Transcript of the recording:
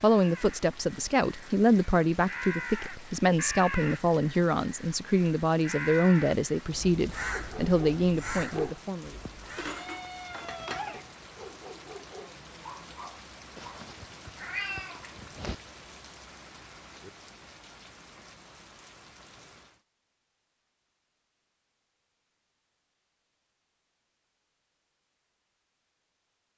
Following the footsteps of the scout, he led the party back through the thicket, his men scalping the fallen Hurons and secreting the bodies of their own dead as they proceeded, until they gained a point where the former...